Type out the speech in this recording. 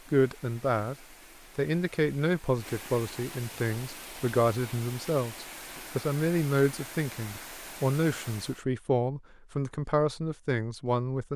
good and bad, they indicate no positive quality in things regarded in themselves, but are merely modes of thinking, or notions which we form from the comparison of things one with